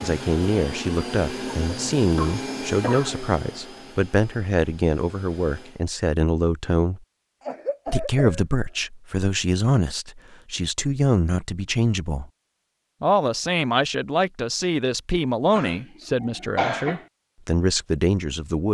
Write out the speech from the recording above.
As I came near, she looked up, and, seeing me, showed no surprise, but bent her head again over her work and said in a low tone, "Take care of the birch, for though she is honest, she is too young not to be changeable." "All the same, I should like to see this P. Maloney," said Mr. Asher. "Then risk the dangers of the wood